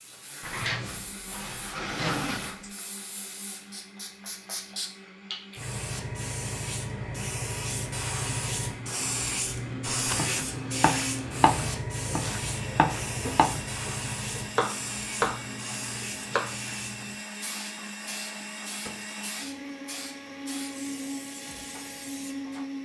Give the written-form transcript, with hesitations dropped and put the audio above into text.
(no speech)